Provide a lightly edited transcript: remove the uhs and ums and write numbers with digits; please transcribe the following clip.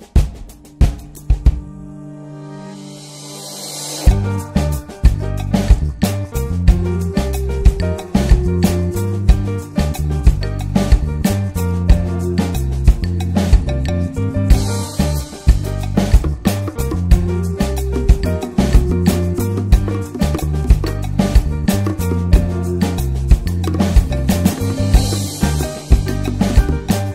(no speech)